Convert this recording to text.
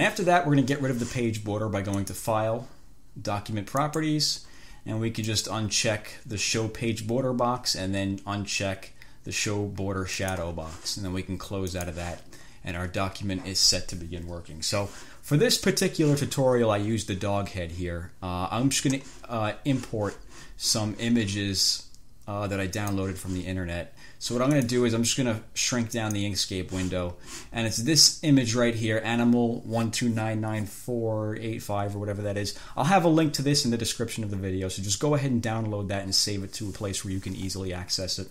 After that, we're going to get rid of the page border by going to File, Document Properties, and we could just uncheck the Show Page Border box and then uncheck the Show Border Shadow box, and then we can close out of that, and our document is set to begin working. So for this particular tutorial, I used the dog head here. I'm just going to import some images that I downloaded from the internet. So what I'm going to do is I'm just going to shrink down the Inkscape window, and it's this image right here, Animal12999485 or whatever that is. I'll have a link to this in the description of the video, so just go ahead and download that and save it to a place where you can easily access it.